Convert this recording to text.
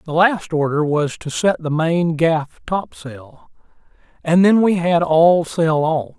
The last order was to set the main gaff topsail, and then we had all sail off.